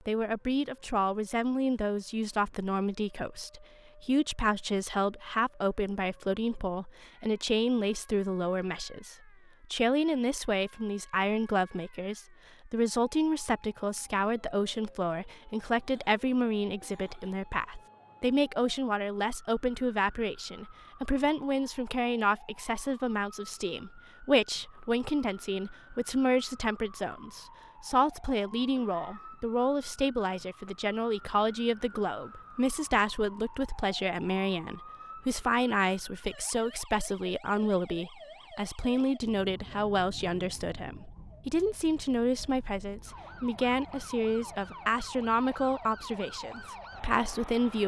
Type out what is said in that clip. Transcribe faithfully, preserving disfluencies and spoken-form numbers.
They were a breed of trawl resembling those used off the Normandy coast. Huge pouches held half open by a floating pole and a chain laced through the lower meshes. Trailing in this way from these iron glove makers, the resulting receptacles scoured the ocean floor and collected every marine exhibit in their path. They make ocean water less open to evaporation and prevent winds from carrying off excessive amounts of steam, which, when condensing, would submerge the temperate zones. Salts play a leading role, the role of stabilizer for the general ecology of the globe. Missus Dashwood looked with pleasure at Marianne, whose fine eyes were fixed so expressively on Willoughby, as plainly denoted how well she understood him. He didn't seem to notice my presence and began a series of astronomical observations, passed within view